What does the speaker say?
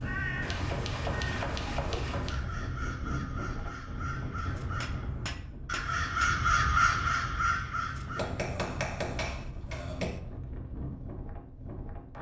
(no speech)